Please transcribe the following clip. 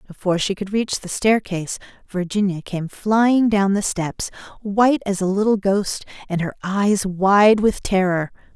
Before she could reach the staircase, Virginia came flying down the steps, white as a little ghost and her eyes wide with terror.